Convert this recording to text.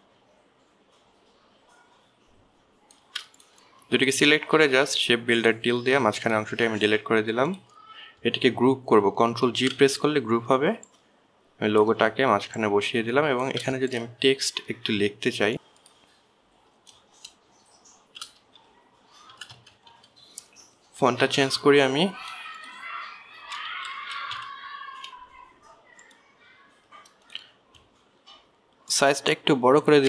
দুটিকে সিলেক্ট করে just shape builder till দিয়ে মাঝখানে অংশটি আমি ডিলিট করে দিলাম। এটিকে গ্রুপ করব, কন্ট্রোল জি প্রেস করলে গ্রুপ হবে। আমি লোগোটাকে মাঝখানে বসিয়ে দিলাম এবং এখানে যদি আমি টেক্সট একটু লিখতে চাই, ফন্টটা চেঞ্জ করি আমি। সাইজটা একটু বড় করে দিলাম।